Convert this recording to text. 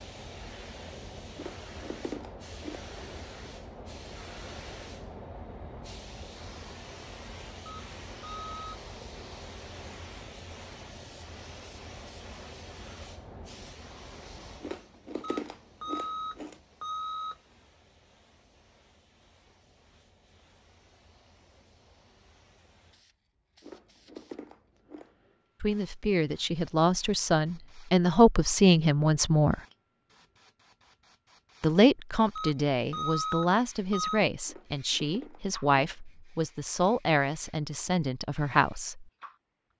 Between the fear that she had lost her son and the hope of seeing him once more. The late Comte de Dey was the last of his race, and she, his wife, was the sole heiress and descendant of her house.